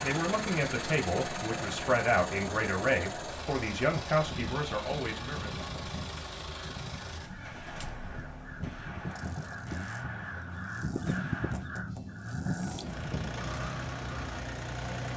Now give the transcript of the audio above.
They were looking at the table, which was spread out in great array, for these young housekeepers are always nervous.